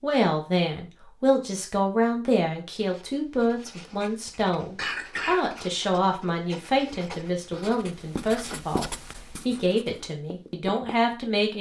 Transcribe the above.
Well then, we'll just go round there and kill 2 birds with 1 stone. I ought to show off my new phaeton to Mr. Wilmington first of all. He gave it to me. You don't have to make